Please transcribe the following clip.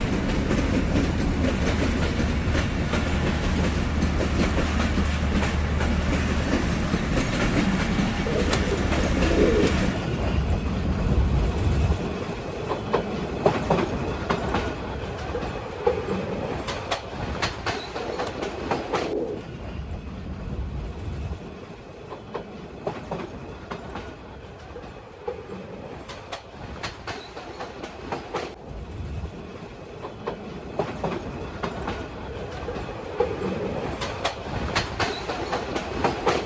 (no speech)